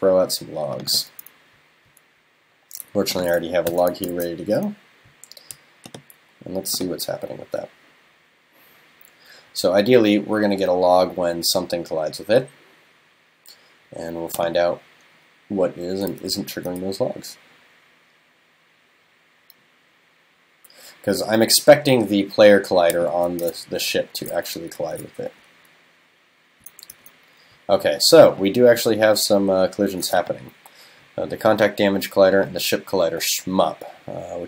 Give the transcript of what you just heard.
throw out some logs. Fortunately, I already have a log here ready to go. And let's see what's happening with that. So ideally, we're going to get a log when something collides with it. And we'll find out what is and isn't triggering those logs. Because I'm expecting the player collider on the ship to actually collide with it. Okay, so we do actually have some collisions happening. The contact damage collider and the ship collider shmup,